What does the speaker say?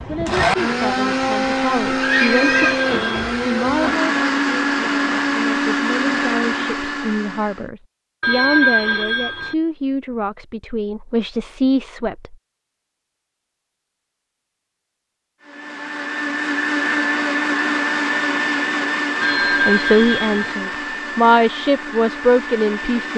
When her sister was traveling to college, she went to the sea to marvel at the million-dollar ships in the harbors. Beyond them were yet 2 huge rocks between, which the sea swept. And so he answered, "My ship was broken in pieces.